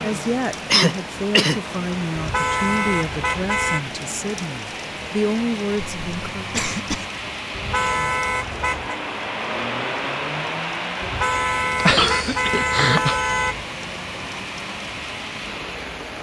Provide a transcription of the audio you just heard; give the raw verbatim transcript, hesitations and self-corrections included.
As yet, he had failed to find the opportunity of addressing to Sydney the only words of encouragement.